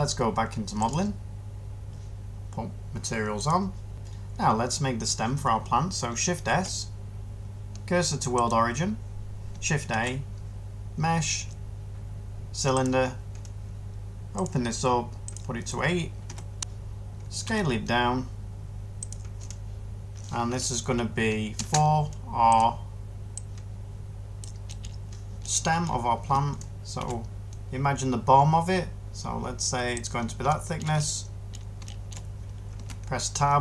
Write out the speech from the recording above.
Let's go back into modeling, put materials on. Now let's make the stem for our plant, so Shift S, cursor to world origin, Shift A, mesh, cylinder, open this up, put it to 8, scale it down, and this is going to be for our stem of our plant. So imagine the bottom of it, so let's say it's going to be that thickness, press tab,